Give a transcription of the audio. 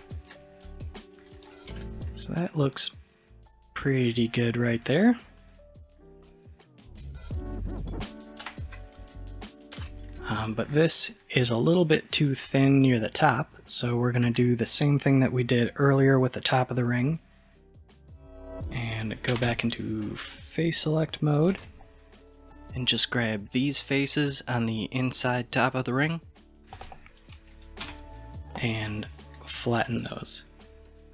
So that looks pretty good right there. But this is a little bit too thin near the top, so we're going to do the same thing that we did earlier with the top of the ring. And go back into face select mode. And just grab these faces on the inside top of the ring. And flatten those.